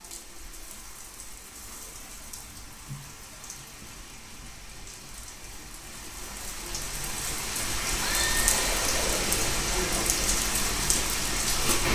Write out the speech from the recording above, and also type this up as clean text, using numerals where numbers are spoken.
(no speech)